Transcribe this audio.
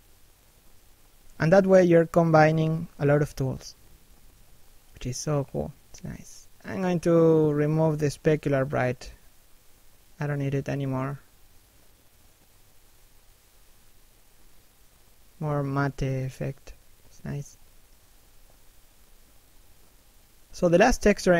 And that way you're combining a lot of tools, which is so cool. It's nice. I'm going to remove the specular bright. I don't need it anymore. More matte effect. It's nice. So the last texture